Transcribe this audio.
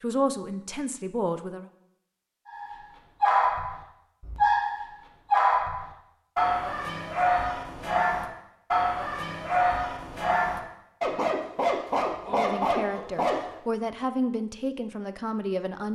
She was also intensely bored with her... character, or that having been taken from the comedy of an